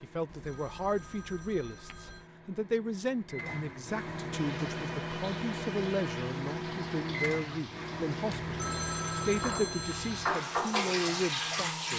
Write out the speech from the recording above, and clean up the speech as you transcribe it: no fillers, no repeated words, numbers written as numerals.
He felt that they were hard-featured realists, and that they resented an exactitude which was the produce of a leisure not within their reach. When hospital, stated that the deceased had 2 lower ribs fractured.